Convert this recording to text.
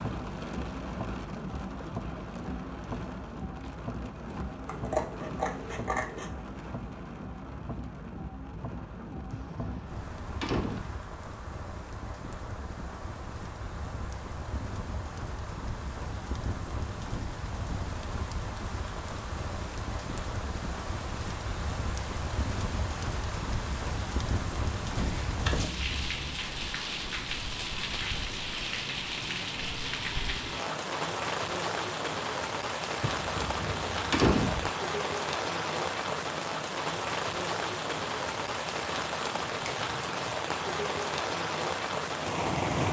(no speech)